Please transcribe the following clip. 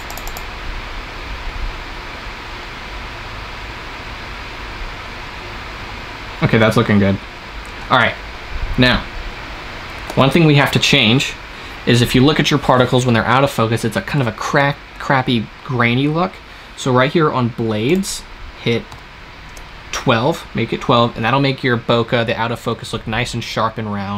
Okay, that's looking good. All right, now, one thing we have to change is if you look at your particles when they're out of focus, it's a kind of a crappy, grainy look. So right here on blades, hit 12, make it 12, and that'll make your bokeh, the out of focus, look nice and sharp and round.